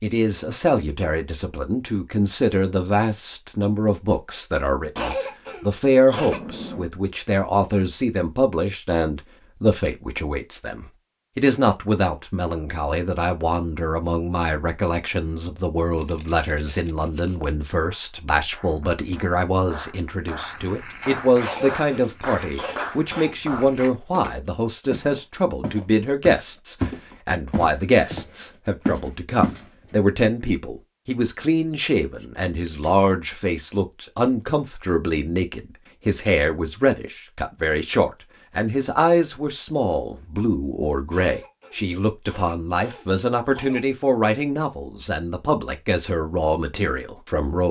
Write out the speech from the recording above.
It is a salutary discipline to consider the vast number of books that are written, the fair hopes with which their authors see them published, and the fate which awaits them. It is not without melancholy that I wander among my recollections of the world of letters in London when first, bashful but eager, I was introduced to it. It was the kind of party which makes you wonder why the hostess has troubled to bid her guests, and why the guests have troubled to come. There were 10 people. He was clean-shaven, and his large face looked uncomfortably naked. His hair was reddish, cut very short, and his eyes were small, blue or gray. She looked upon life as an opportunity for writing novels, and the public as her raw material. From